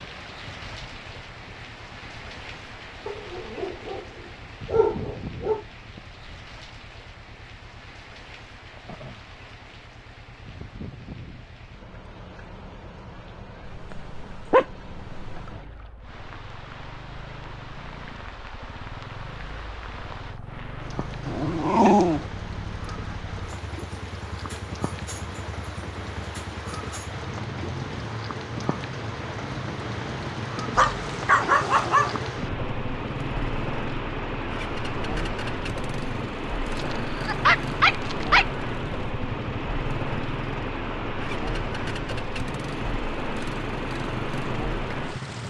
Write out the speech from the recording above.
(no speech)